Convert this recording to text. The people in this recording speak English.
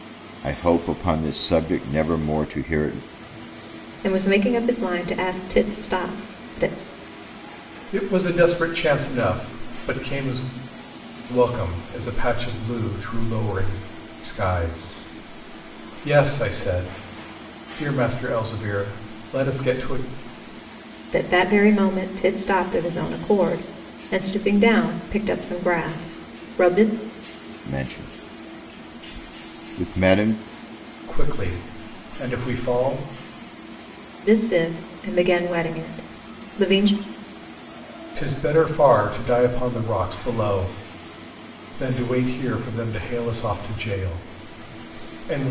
I hope upon this subject never more to hear it. And was making up his mind to ask Tit to stop. It was a desperate chance enough, but came as welcome as a patch of blue through lowering skies. Yes, I said, dear Master Elzevir, let us get to it. At that very moment, Tit stopped of his own accord, and stooping down, picked up some grass, rubbed it, mentioned. With Madame? Quickly, and if we fall? This did, and began wetting it. Lavigne? 'Tis better far to die upon the rocks below than to wait here for them to hale us off to jail.